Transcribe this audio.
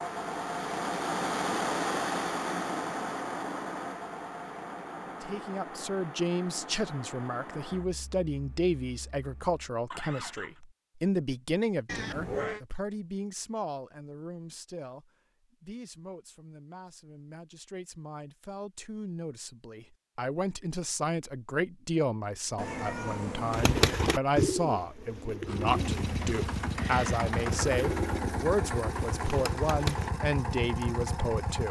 Taking up Sir James Chitten's remark that he was studying Davy's agricultural chemistry. In the beginning of dinner, the party being small and the room still, these motes from the mass of a magistrate's mind fell too noticeably. I went into science a great deal myself at one time, but I saw it would not do. As I may say, Wordsworth was poet 1, and Davy was poet 2.